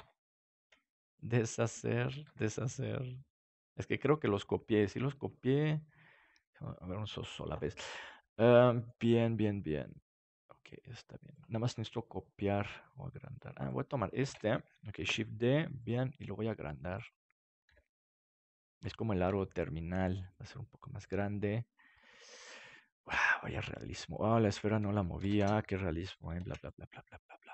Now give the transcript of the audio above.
Deshacer, deshacer. Es que creo que los copié. Sí los copié. A ver, un sola vez. Bien, bien, bien. Ok, está bien. Nada más necesito copiar o agrandar. Voy a tomar este. Ok, Shift D. Bien, y lo voy a agrandar. Es como el aro terminal. Va a ser un poco más grande. Wow, vaya realismo. La esfera no la movía. Qué realismo, bla, bla, bla, bla, bla, bla.